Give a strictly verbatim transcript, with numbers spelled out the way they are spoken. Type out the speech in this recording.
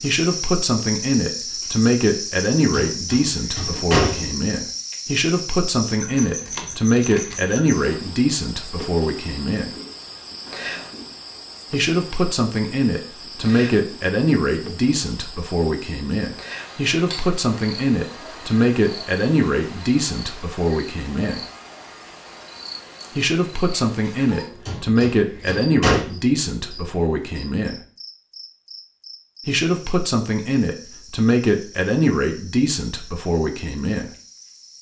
He should have put something in it to make it, at any rate, decent before we came in. He should have put something in it to make it, at any rate, decent before we came in. He should have put something in it to make it, at any rate, decent before we came in. He should have put something in it to make it, at any rate, decent before we came in. He should have put something in it to make it, at any rate, decent before we came in. He should have put something in it to make it, at any rate, decent before we came in.